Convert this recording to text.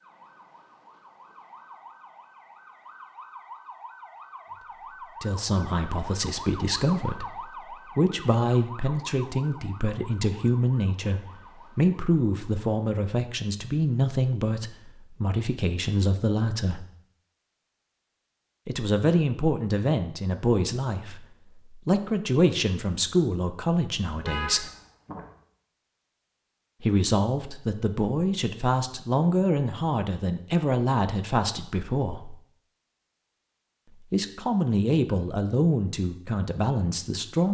till some hypothesis be discovered, which by penetrating deeper into human nature may prove the former affections to be nothing but modifications of the latter. It was a very important event in a boy's life, like graduation from school or college nowadays. He resolved that the boy should fast longer and harder than ever a lad had fasted before. Is commonly able alone to counterbalance the strong